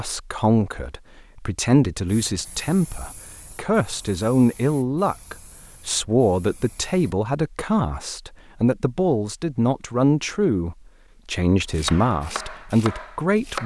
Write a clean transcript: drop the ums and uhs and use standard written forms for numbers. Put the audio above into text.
Thus conquered, pretended to lose his temper, cursed his own ill luck, swore that the table had a cast, and that the balls did not run true, changed his mast, and with great